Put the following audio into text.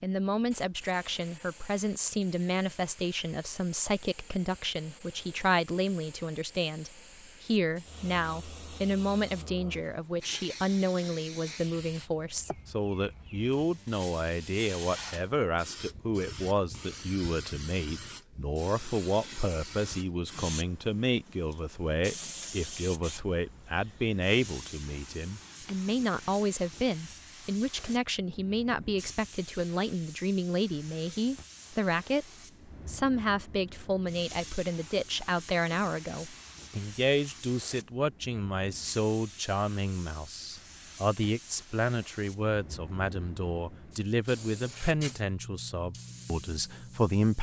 In the moment's abstraction her presence seemed a manifestation of some psychic conduction which he tried lamely to understand. Here, now, in a moment of danger of which she unknowingly was the moving force. So that you'd no idea whatever as to who it was that you were to meet, nor for what purpose he was coming to meet Gilverthwaite, if Gilverthwaite had been able to meet him. And may not always have been. In which connection he may not be expected to enlighten the dreaming lady, may he? The racket? Some half-baked fulminate I put in the ditch out there an hour ago. Engaged to sit watching my so charming mouse, are the explanatory words of Madame Dor, delivered with a penitential sob. Orders for the